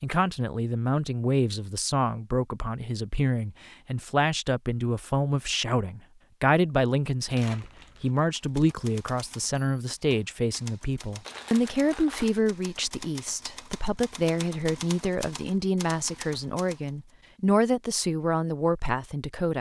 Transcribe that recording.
Incontinently, the mounting waves of the song broke upon his appearing and flashed up into a foam of shouting. Guided by Lincoln's hand, he marched obliquely across the center of the stage facing the people. When the caribou fever reached the east, the public there had heard neither of the Indian massacres in Oregon, nor that the Sioux were on the warpath in Dakota.